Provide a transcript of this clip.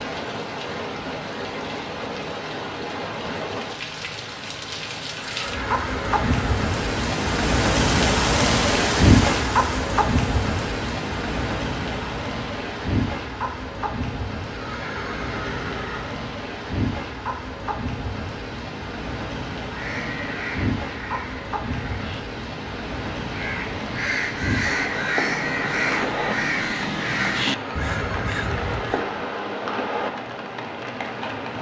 (no speech)